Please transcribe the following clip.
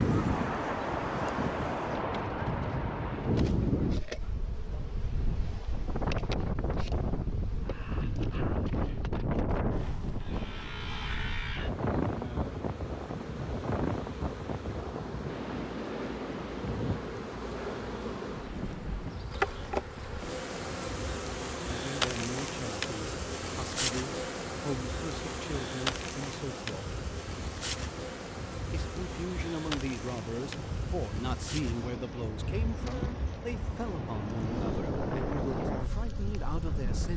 Confusion among these robbers, for not seeing where the blows came from, they fell upon one another and were frightened out of their senses.